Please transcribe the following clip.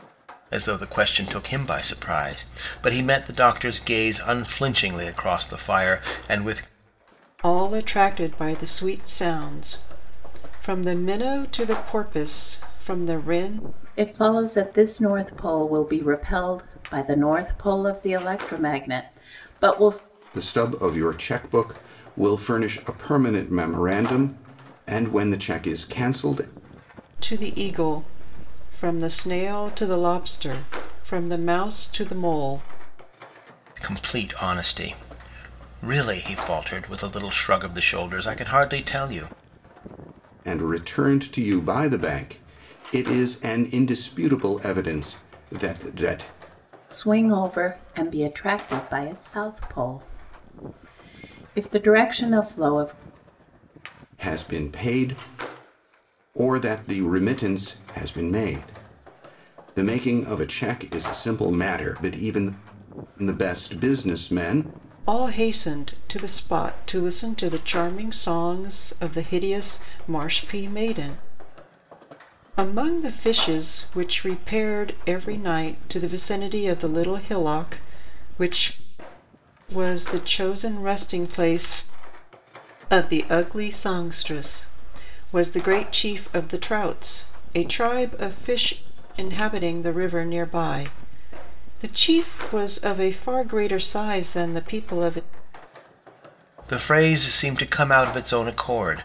as though the question took him by surprise. But he met the doctor's gaze unflinchingly across the fire, and with all attracted by the sweet sounds, from the minnow to the porpoise, from the wren, it follows that this North Pole will be repelled by the North Pole of the electromagnet, but will... The stub of your checkbook will furnish a permanent memorandum, and when the check is cancelled... To the eagle, from the snail to the lobster, from the mouse to the mole. Complete honesty. Really, he faltered, with a little shrug of the shoulders, I can hardly tell you. And returned to you by the bank, it is an indisputable evidence that swing over and be attracted by its south pole. If the direction of flow of has been paid, or that the remittance has been made. The making of a check is a simple matter, but even the best businessmen all hastened to the spot to listen to the charming songs of the hideous marsh pea maiden. Among the fishes which repaired every night to the vicinity of the little hillock, which was the chosen resting place of the ugly songstress, was the great chief of the trouts, a tribe of fish inhabiting the river near by. The chief was of a far greater size than the people of it. The phrase seemed to come out of its own accord.